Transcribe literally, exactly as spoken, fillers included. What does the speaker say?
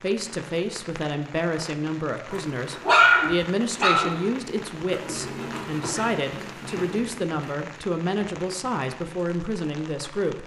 Face to face with that embarrassing number of prisoners, the administration used its wits and decided to reduce the number to a manageable size before imprisoning this group.